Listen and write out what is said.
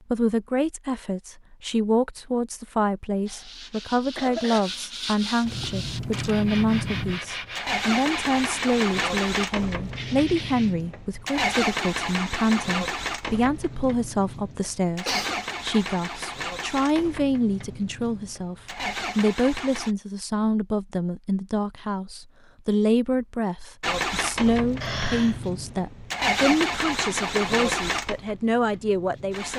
but with a great effort she walked towards the fireplace, recovered her gloves and handkerchief which were on the mantelpiece, and then turned slowly to Lady Henry. Lady Henry, with great difficulty and panting, began to pull herself up the stairs. She gasped, trying vainly to control herself, and they both listened to the sound above them in the dark house, the laboured breath, the slow, painful step. Dimly conscious of their voices, but had no idea what they were saying.